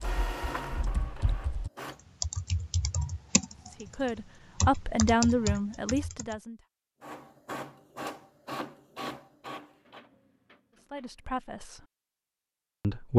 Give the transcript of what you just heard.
He could, up and down the room at least a dozen times. The slightest preface.